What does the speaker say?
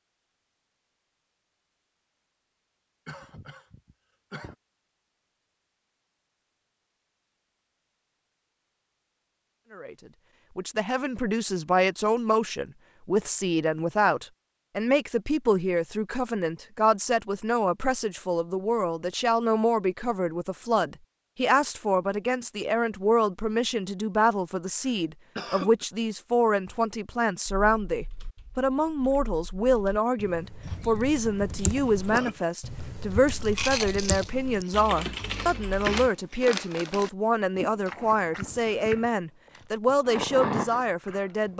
generated, which the heaven produces by its own motion, with seed and without. And make the people here through covenant God set with Noah presageful of the world that shall no more be covered with a flood. He asked for but against the errant world permission to do battle for the seed, of which these 24 plants surround thee. But among mortals will and argument, for reason that to you is manifest, diversely feathered in their pinions are. Sudden and alert appeared to me both one and the other choir to say Amen, that well they showed desire for their dead